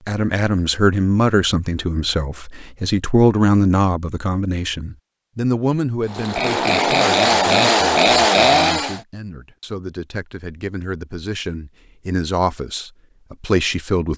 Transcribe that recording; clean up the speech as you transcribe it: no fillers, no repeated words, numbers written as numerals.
Adam Adams heard him mutter something to himself as he twirled around the knob of the combination. Then the woman who had been placed in charge entered. So the detective had given her the position in his office, a place she filled with